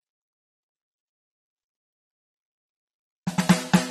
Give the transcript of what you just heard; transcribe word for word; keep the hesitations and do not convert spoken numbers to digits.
(no speech)